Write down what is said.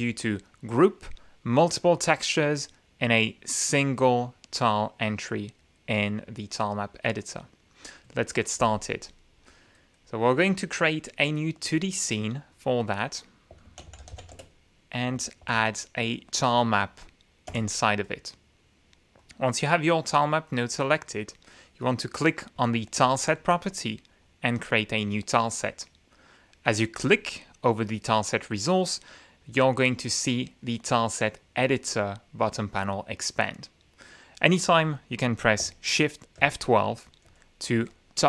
you to group multiple textures in a single tile entry in the tilemap editor. Let's get started. So we're going to create a new 2D scene for that and add a tile map inside of it. Once you have your tile map node selected, you want to click on the tileset property and create a new tileset. As you click over the tileset resource, you're going to see the tileset editor bottom panel expand. Anytime you can press Shift F12 to